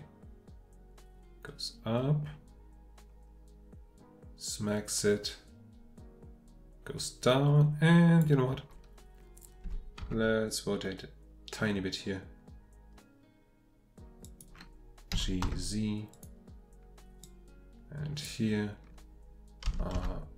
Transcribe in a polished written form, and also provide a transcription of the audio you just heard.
Goes up, smacks it, goes down, and you know what? Let's rotate it a tiny bit here. GZ, and here